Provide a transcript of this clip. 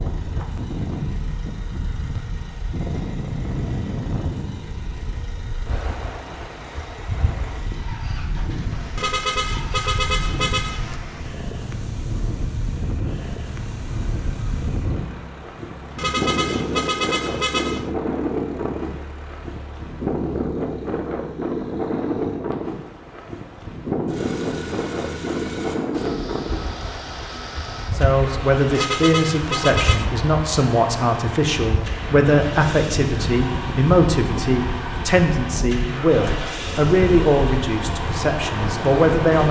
Whether this clearness of perception is not somewhat artificial, whether affectivity, emotivity, tendency, will are really all reduced to perceptions, or whether they are